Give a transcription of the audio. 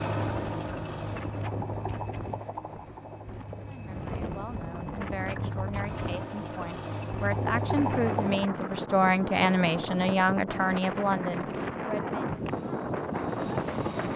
Memory, a well-known and very extraordinary case in point, where its action proved the means of restoring to animation a young attorney of London who had been